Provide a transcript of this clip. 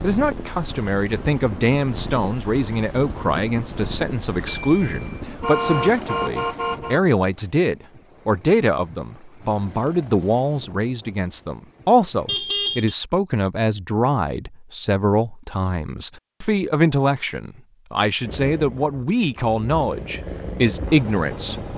It is not customary to think of damned stones raising an outcry against a sentence of exclusion, but subjectively, Aerolites did, or data of them, bombarded the walls raised against them. Also, it is spoken of as dried several times. Philosophy of intellection. I should say that what we call knowledge is ignorance.